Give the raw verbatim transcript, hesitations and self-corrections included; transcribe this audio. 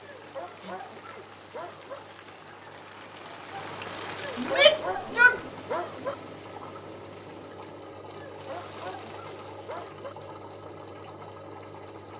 Mister